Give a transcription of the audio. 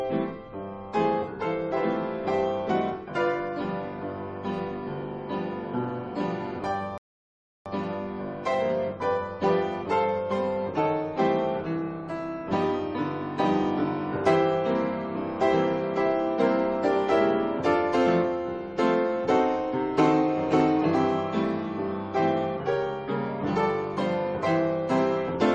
(no speech)